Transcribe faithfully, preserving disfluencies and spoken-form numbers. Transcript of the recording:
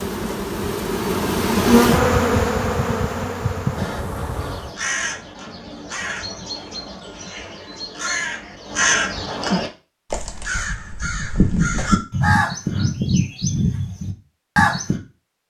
(no speech)